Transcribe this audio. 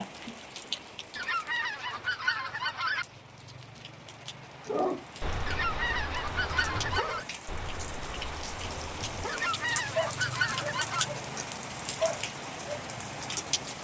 (no speech)